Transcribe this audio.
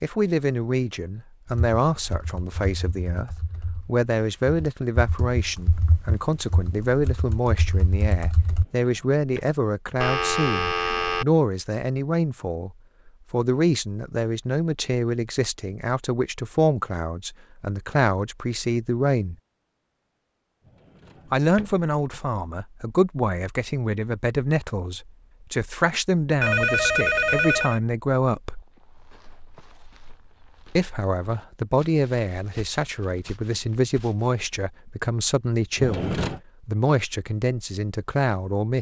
If we live in a region, and there are such on the face of the earth, where there is very little evaporation, and consequently very little moisture in the air, there is rarely ever a cloud seen, nor is there any rainfall, for the reason that there is no material existing out of which to form clouds, and the clouds precede the rain. I learnt from an old farmer a good way of getting rid of a bed of nettles, to thrash them down with a stick every time they grow up. If, however, the body of air that is saturated with this invisible moisture becomes suddenly chilled, the moisture condenses into cloud or mist.